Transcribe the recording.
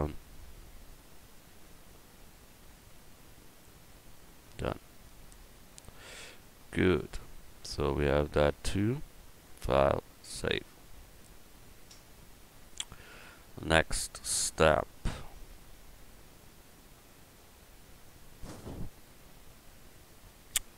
Done. Good. So we have that too. File, save. Next step.